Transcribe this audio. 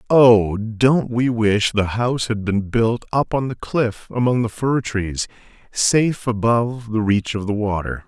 Oh, don't we wish the house had been built up on the cliff among the fir trees, safe above the reach of the water.